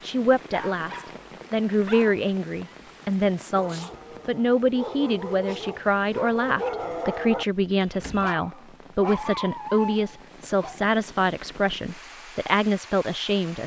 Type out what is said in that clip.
She wept at last, then grew very angry, and then sullen. But nobody heeded whether she cried or laughed. The creature began to smile, but with such an odious, self-satisfied expression that Agnes felt ashamed